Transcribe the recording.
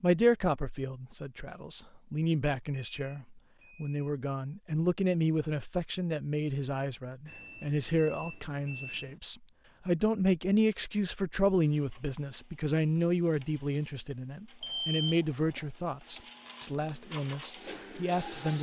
"My dear Copperfield," said Traddles, leaning back in his chair when they were gone, and looking at me with an affection that made his eyes red, and his hair all kinds of shapes, "I don't make any excuse for troubling you with business, because I know you are deeply interested in it, and it may divert your thoughts. Last illness he asked them to